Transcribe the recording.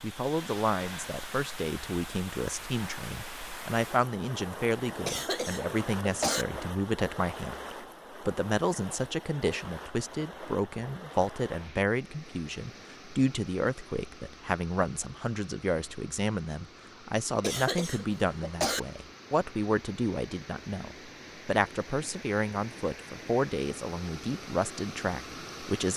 We followed the lines that first day till we came to a steam train, and I found the engine fairly good, and everything necessary to move it at my hand. But the metal's in such a condition of twisted, broken, vaulted, and buried confusion due to the earthquake that, having run some hundreds of yards to examine them, I saw that nothing could be done in that way. What we were to do I did not know, but after persevering on foot for 4 days along a deep rusted track, which is